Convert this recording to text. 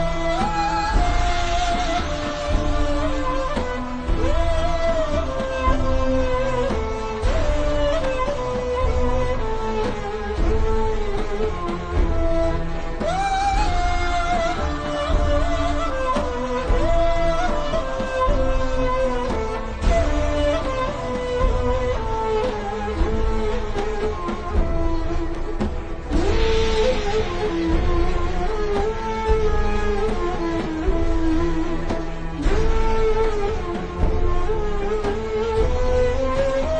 (no speech)